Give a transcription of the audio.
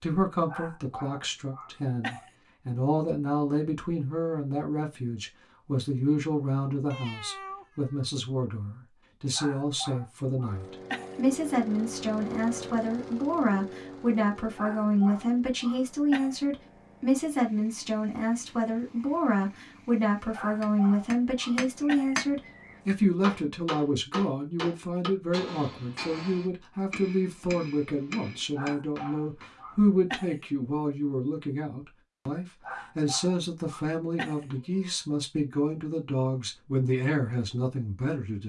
To her comfort, the clock struck 10, and all that now lay between her and that refuge was the usual round of the house with Mrs. Wardour, to see all safe for the night. Mrs. Edmonstone asked whether Laura would not prefer going with him, but she hastily answered, Mrs. Edmonstone asked whether Laura would not prefer going with him, but she hastily answered, If you left it till I was gone, you would find it very awkward, for you would have to leave Thornwick at once, and I don't know who would take you while you were looking out. Wife, and says that the family of de Guise must be going to the dogs when the heir has nothing better to do.